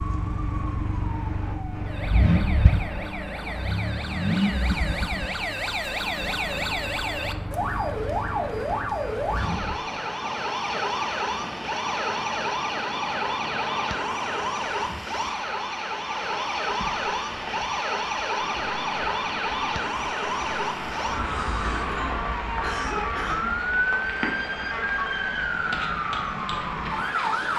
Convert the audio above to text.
(no speech)